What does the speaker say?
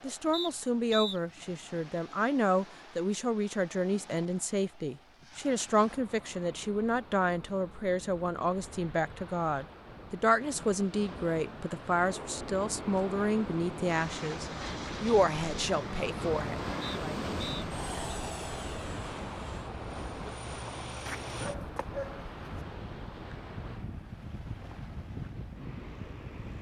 "The storm will soon be over," she assured them. "I know that we shall reach our journey's end in safety." She had a strong conviction that she would not die until her prayers had won Augustine back to God. The darkness was indeed great, but the fires were still smoldering beneath the ashes. "Your head shall pay for it."